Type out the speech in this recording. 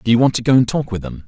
Do you want to go and talk with them?